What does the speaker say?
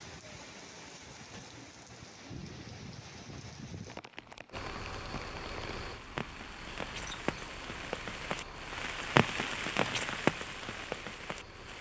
(no speech)